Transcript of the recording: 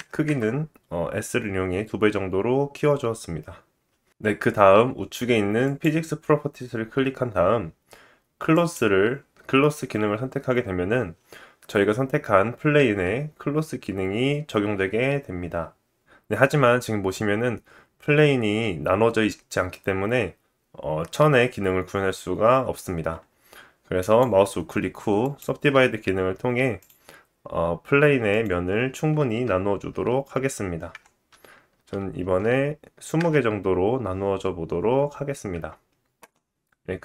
크기는 S를 이용해 2배 정도로 키워주었습니다. 네, 그 다음 우측에 있는 피직스 프로퍼티스를 클릭한 다음 클로스 기능을 선택하게 되면은 저희가 선택한 플레인에 클로스 기능이 적용되게 됩니다. 네, 하지만 지금 보시면은 플레인이 나눠져 있지 않기 때문에 천의 기능을 구현할 수가 없습니다. 그래서 마우스 우클릭 후 서브디바이드 기능을 통해 플레인의 면을 충분히 나누어 주도록 하겠습니다. 전 이번에 20개 정도로 나누어져 보도록 하겠습니다.